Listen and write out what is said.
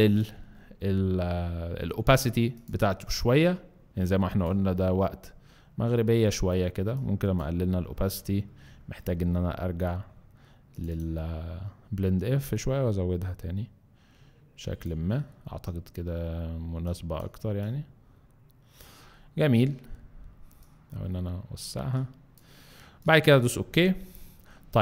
الاوباسيتي بتاعته شويه، يعني زي ما احنا قلنا ده وقت مغربيه شويه كده. ممكن لما قللنا الاوباسيتي محتاج ان انا ارجع للبلند اف شويه وازودها تاني بشكل ما، اعتقد كده مناسبه اكتر يعني. جميل، او ان انا اوسعها بعد كده ادوس اوكي.